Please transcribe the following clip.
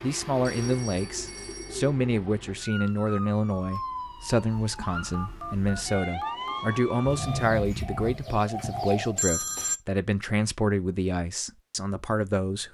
These smaller inland lakes, so many of which are seen in northern Illinois, southern Wisconsin, and Minnesota, are due almost entirely to the great deposits of glacial drift that have been transported with the ice on the part of those